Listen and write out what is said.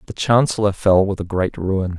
The Chancellor fell with a great ruin.